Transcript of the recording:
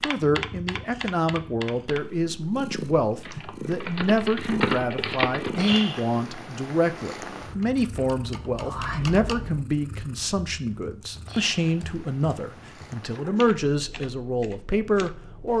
Further, in the economic world, there is much wealth that never can gratify any want directly. Many forms of wealth never can be consumption goods, a chain to another, until it emerges as a roll of paper or